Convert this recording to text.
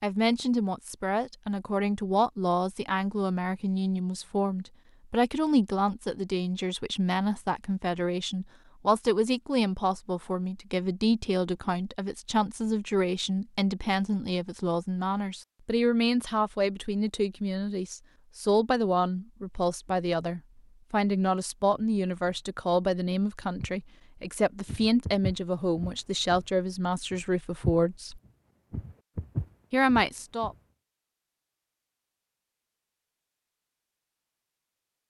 I've mentioned in what spirit and according to what laws the Anglo-American Union was formed, but I could only glance at the dangers which menaced that confederation, whilst it was equally impossible for me to give a detailed account of its chances of duration independently of its laws and manners. But he remains halfway between the two communities, sold by the one, repulsed by the other, finding not a spot in the universe to call by the name of country, except the faint image of a home which the shelter of his master's roof affords. Here I might stop,